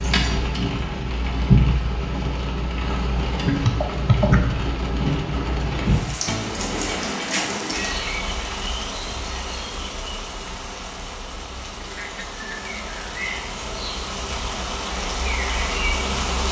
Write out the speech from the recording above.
(no speech)